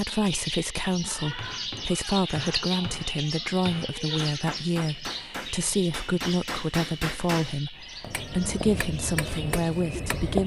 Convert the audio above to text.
advice of his council, his father had granted him the drawing of the weir that year, to see if good luck would ever befall him, and to give him something wherewith to begin